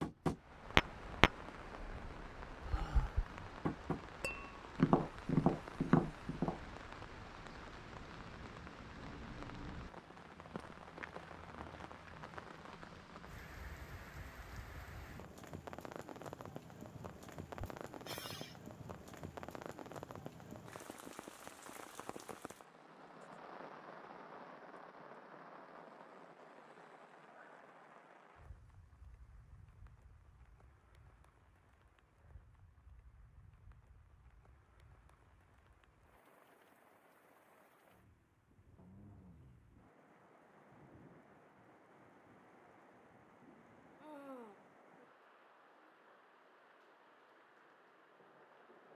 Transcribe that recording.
(no speech)